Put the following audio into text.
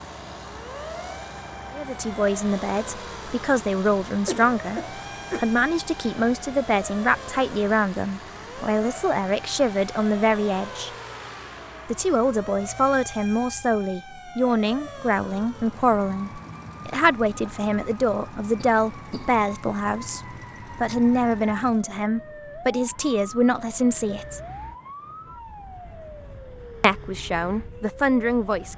The other two boys in the bed, because they were older and stronger, had managed to keep most of the bedding wrapped tightly around them, while little Eric shivered on the very edge. The two older boys followed him more slowly, yawning, growling, and quarrelling. It had waited for him at the door of the dull, bare little house, that had never been a home to him, but his tears would not let him see it. Neck was shown, the thundering voice